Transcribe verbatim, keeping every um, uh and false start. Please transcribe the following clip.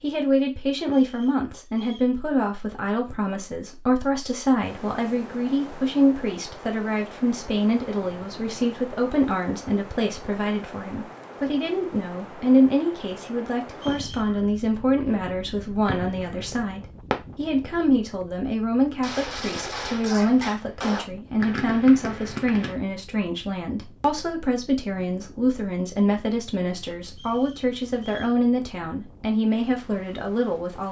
He had waited patiently for months, and had been put off with idle promises, or thrust aside, while every greedy, pushing priest that arrived from Spain and Italy was received with open arms and a place provided for him. But he didn't know, and in any case he would like to correspond on these important matters with one on the other side. He had come, he told them, a Roman Catholic priest to a Roman Catholic country, and had found himself a stranger in a strange land. Also the Presbyterians, Lutherans, and Methodist ministers, all with churches of their own in the town, and he may have flirted a little with all